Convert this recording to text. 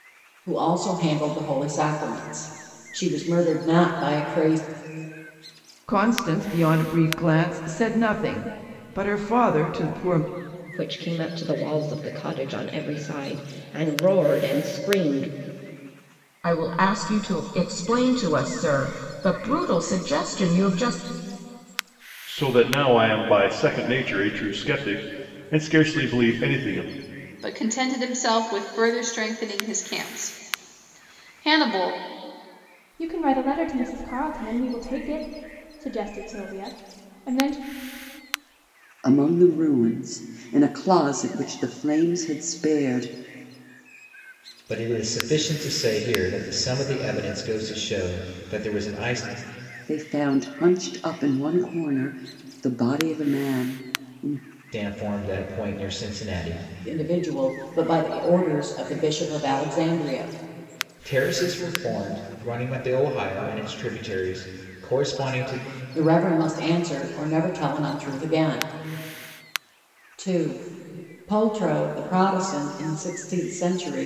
who also handled the Holy Sacraments. She was murdered not by a crazy. Constance, beyond a brief glance, said nothing, but her father, to the poor, which came up to the walls of the cottage on every side, and roared and screamed. I will ask you to explain to us, sir, the brutal suggestion you have just... So that now I am by second nature a true skeptic, and scarcely believe anything of it. But contented himself with further strengthening his camps. Hannibal. You can write a letter to Mrs. Carleton and we will take it, suggested Sylvia. And then... Among the ruins, in a closet which the flames had spared. But it is sufficient to say here that the sum of the evidence goes to show that there was an ice... They found hunched up in one corner the body of a man. Dan formed at a point near Cincinnati. Individual, but by the orders of the Bishop of Alexandria. Terraces were formed, running with the Ohio and its tributaries, corresponding to... The Reverend must answer or never tell an untruth again. 2. Poltrot, the Protestant in the 16th century,